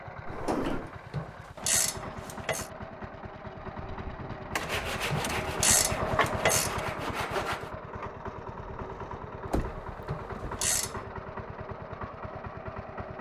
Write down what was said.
(no speech)